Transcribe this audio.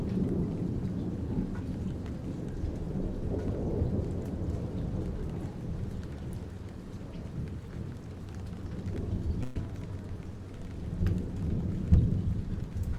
(no speech)